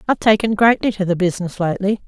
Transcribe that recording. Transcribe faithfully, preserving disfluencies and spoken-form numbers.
I've taken greatly to the business lately.